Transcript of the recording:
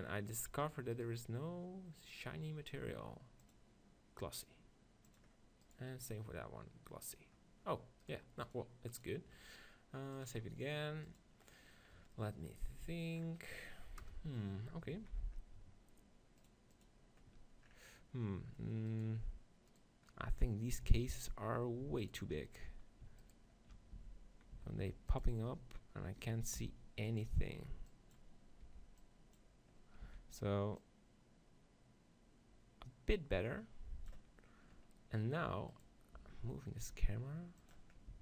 And I discovered that there is no shiny material. Glossy. And same for that one, glossy. Oh, yeah, no, well, it's good. Save it again. Let me think. Okay. I think these cases are way too big. And they popping up and I can't see anything. So a bit better. And now moving this camera.